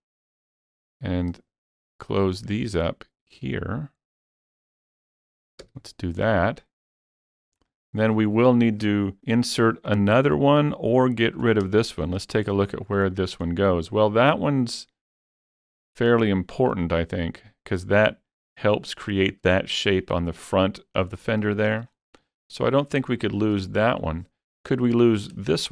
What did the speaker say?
and close these up here. Let's do that. Then we will need to insert another one or get rid of this one. Let's take a look at where this one goes. Well, that one's fairly important, I think, because that helps create that shape on the front of the fender there. So I don't think we could lose that one. Could we lose this